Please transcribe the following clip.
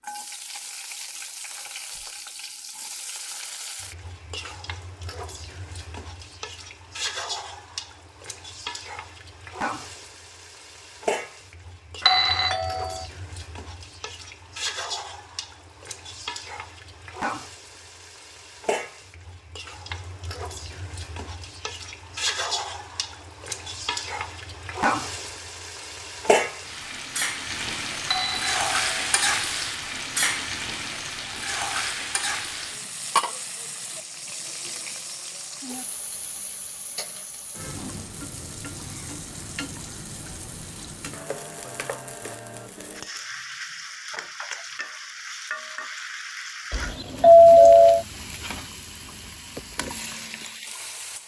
(no speech)